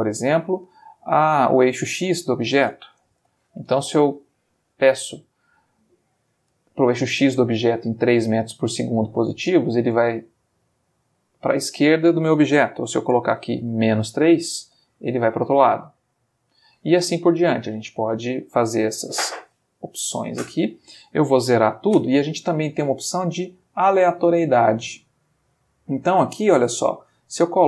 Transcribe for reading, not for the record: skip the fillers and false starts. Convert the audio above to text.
Por exemplo, o eixo X do objeto. Então, se eu peço para o eixo X do objeto em 3 metros por segundo positivos, ele vai para a esquerda do meu objeto. Ou se eu colocar aqui menos 3, ele vai para o outro lado. E assim por diante. A gente pode fazer essas opções aqui. Eu vou zerar tudo e a gente também tem uma opção de aleatoriedade. Então aqui, olha só, se eu coloco